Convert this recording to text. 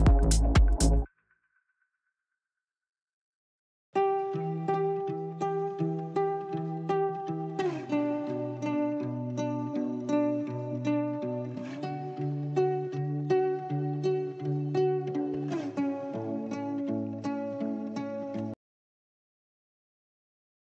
(no speech)